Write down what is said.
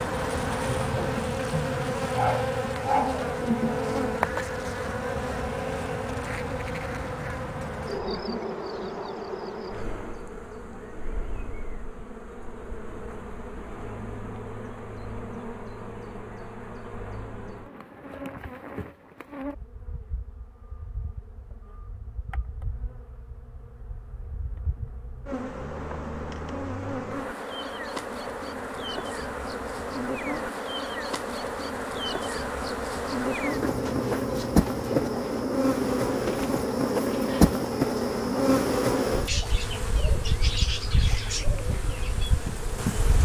(no speech)